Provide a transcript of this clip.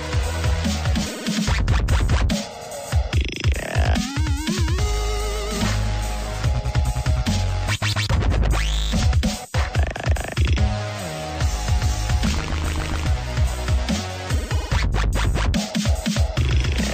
(no speech)